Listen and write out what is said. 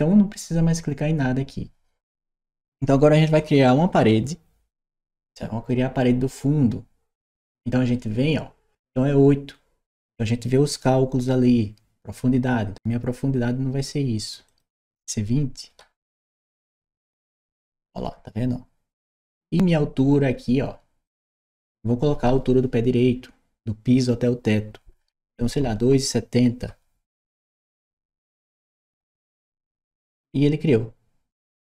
Então não precisa mais clicar em nada aqui. Então agora a gente vai criar uma parede. Vamos criar a parede do fundo. Então a gente vem, ó. Então é 8. Então a gente vê os cálculos ali. Profundidade. Minha profundidade não vai ser isso. Vai ser 20. Olha lá, tá vendo? E minha altura aqui, ó. Vou colocar a altura do pé direito. Do piso até o teto. Então, sei lá, 2,70. E ele criou.